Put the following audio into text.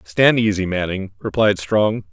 "Stand easy, Manning," replied Strong.